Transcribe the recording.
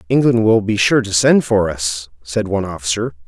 "England will be sure to send for us," said one officer.